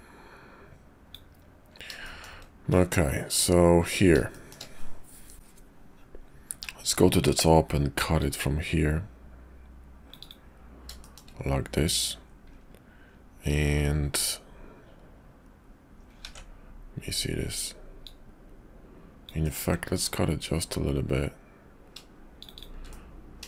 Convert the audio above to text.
Okay, so here. Let's go to the top and cut it from here. Like this. And let me see this. In fact, let's cut it just a little bit.